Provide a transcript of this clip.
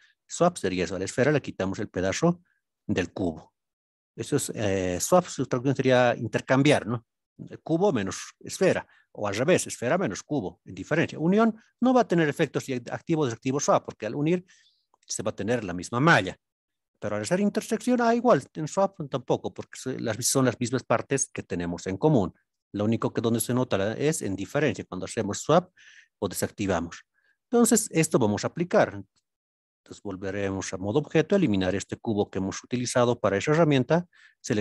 Swap sería eso, a la esfera le quitamos el pedazo del cubo. Eso es swap, su traducción sería intercambiar, ¿no? Cubo menos esfera, o al revés, esfera menos cubo, en diferencia. Unión no va a tener efectos de activo o desactivo swap, porque al unir se va a tener la misma malla. Pero al hacer intersección, igual, en swap tampoco, porque son las mismas partes que tenemos en común. Lo único que donde se nota es en diferencia, cuando hacemos swap o desactivamos. Entonces, esto vamos a aplicar. Entonces, volveremos a modo objeto, eliminar este cubo que hemos utilizado para esa herramienta,